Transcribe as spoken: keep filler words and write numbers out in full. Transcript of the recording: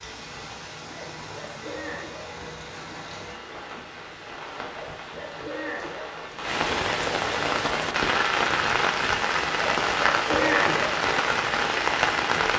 (no speech)